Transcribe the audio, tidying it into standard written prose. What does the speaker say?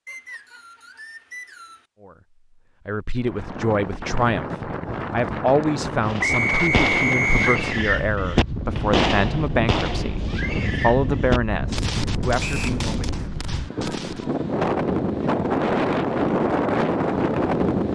I repeat it with joy, with triumph. I have always found some proof of human perversity or error before the phantom of bankruptcy. Follow the Baroness, who after being awakened